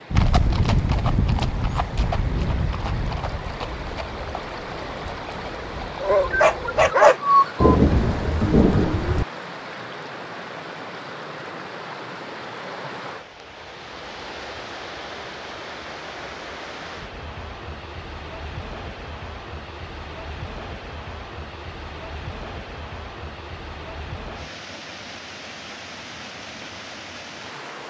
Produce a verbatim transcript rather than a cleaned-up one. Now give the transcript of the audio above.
(no speech)